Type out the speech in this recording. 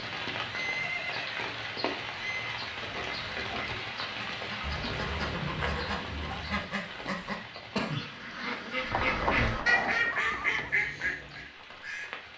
(no speech)